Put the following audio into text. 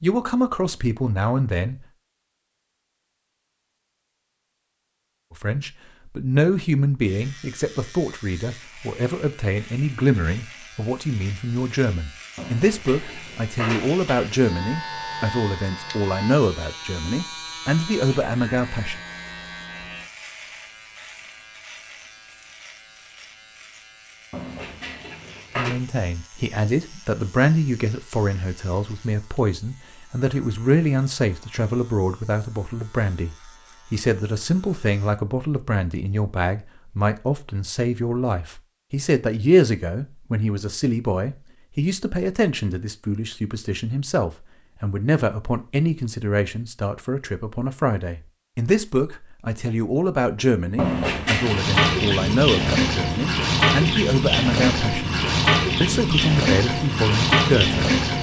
You will come across people now and then French, but no human being, except the thought reader, will ever obtain any glimmering of what you mean from your German. In this book, I tell you all about Germany, at all events all I know about Germany, and the Oberammergau Passion. Maintain. He added that the brandy you get at foreign hotels was mere poison, and that it was really unsafe to travel abroad without a bottle of brandy. He said that a simple thing like a bottle of brandy in your bag might often save your life. He said that years ago, when he was a silly boy, he used to pay attention to this foolish superstition himself, and would never upon any consideration start for a trip upon a Friday. In this book, I tell you all about Germany, and all I know about Germany, and the Oberammergau Passion. I also put on the bed a few volumes of Goethe.